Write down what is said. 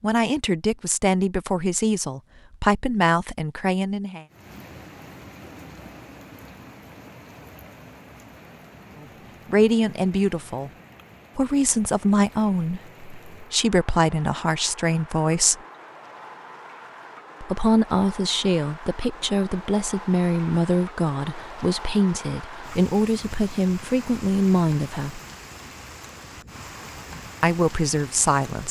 When I entered, Dick was standing before his easel, pipe in mouth and crayon in hand. Radiant and beautiful. For reasons of my own, she replied in a harsh, strained voice. Upon Arthur's shield, the picture of the Blessed Mary, Mother of God, was painted in order to put him frequently in mind of her. I will preserve silence.